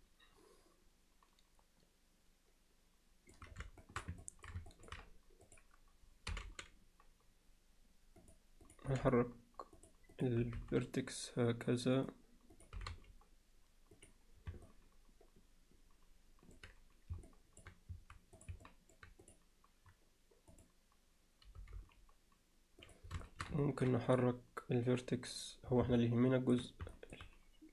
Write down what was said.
نحرك الفيرتكس هكذا، ممكن نحرك الفيرتكس، هو احنا اللي يهمنا الجزء